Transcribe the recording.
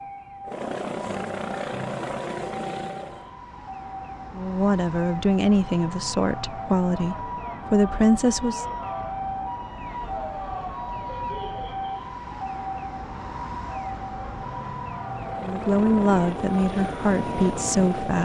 Whatever of doing anything of the sort quality, for the princess was... the glowing love that made her heart beat so fast.